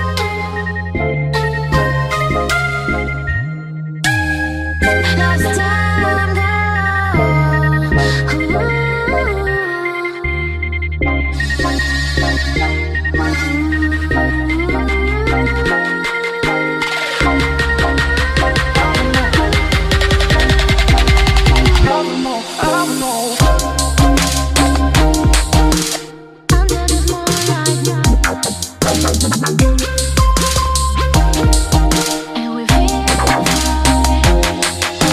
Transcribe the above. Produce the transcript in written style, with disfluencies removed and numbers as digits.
(no speech)